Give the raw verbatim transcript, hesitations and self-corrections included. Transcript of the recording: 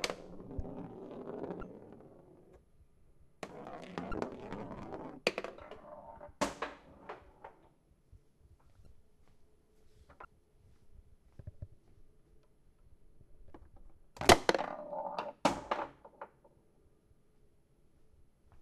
(no speech)